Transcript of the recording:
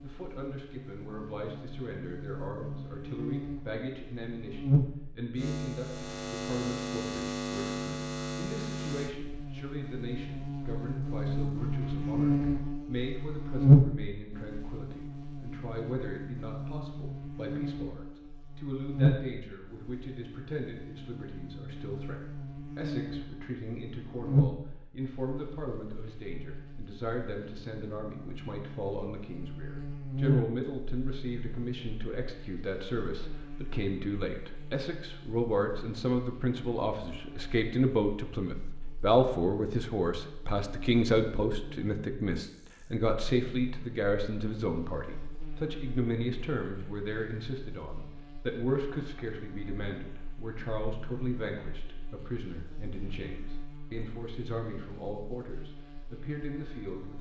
The foot under Skippon were obliged to surrender their arms, artillery, baggage and ammunition, and being conducted to the Parliament quarters were executed. In this situation, surely the nation, governed by so virtuous a monarch, may for the present remain in tranquillity, and try whether it be not possible, by peaceful arts, to elude that danger with which it is pretended its liberties are still threatened. Essex, retreating into Cornwall, informed the Parliament of his danger, and desired them to send an army which might fall on the king's rear. General Middleton received a commission to execute that service, but came too late. Essex, Robarts, and some of the principal officers escaped in a boat to Plymouth. Balfour, with his horse, passed the king's outpost in a thick mist, and got safely to the garrisons of his own party. Such ignominious terms were there insisted on, that worse could scarcely be demanded, were Charles totally vanquished, a prisoner, and in chains. He enforced his army from all quarters, appeared in the field with